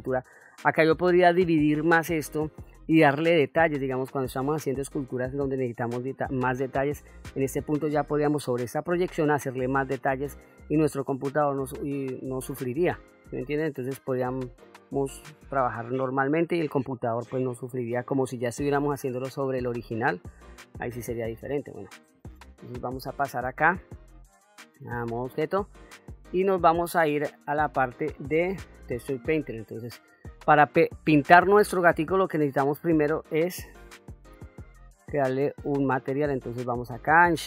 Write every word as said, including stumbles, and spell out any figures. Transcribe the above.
escultura. Acá yo podría dividir más esto y darle detalles, digamos, cuando estamos haciendo esculturas donde necesitamos deta más detalles. En este punto ya podríamos sobre esta proyección hacerle más detalles y nuestro computador no, y no sufriría, ¿me entienden? Entonces podríamos trabajar normalmente y el computador pues no sufriría como si ya estuviéramos haciéndolo sobre el original. Ahí sí sería diferente. Bueno, entonces vamos a pasar acá a modo objeto y nos vamos a ir a la parte de Texture Painter. Entonces para pintar nuestro gatico lo que necesitamos primero es crearle un material. Entonces vamos acá en